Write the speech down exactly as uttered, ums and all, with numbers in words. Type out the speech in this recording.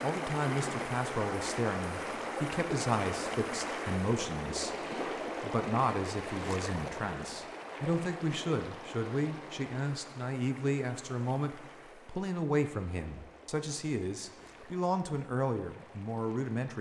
All the time Mister Caswell was staring, he kept his eyes fixed and motionless, but not as if he was in a trance. I don't think we should, should we? She asked naively after a moment, pulling away from him. Such as he is, belonged to an earlier, more rudimentary